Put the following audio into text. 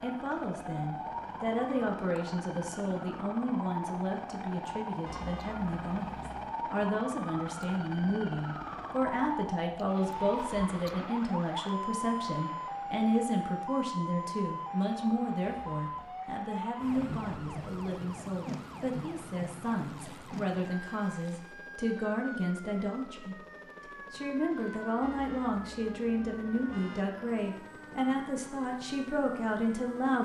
It follows, then, that of the operations of the soul, the only ones left to be attributed to the heavenly bodies are those of understanding and moving, for appetite follows both sensitive and intellectual perception, and is in proportion thereto. Much more, therefore, have the heavenly bodies a living soul. But he says signs, rather than causes, to guard against idolatry. She remembered that all night long she had dreamed of a newly dug grave, and at this thought she broke out into loud